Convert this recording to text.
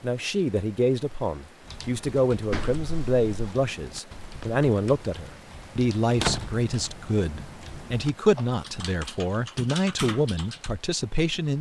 Now she that he gazed upon used to go into a crimson blaze of blushes when anyone looked at her. Be life's greatest good, and he could not, therefore, deny to woman participation in